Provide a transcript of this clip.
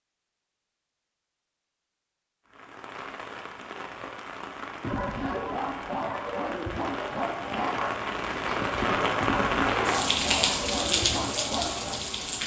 (no speech)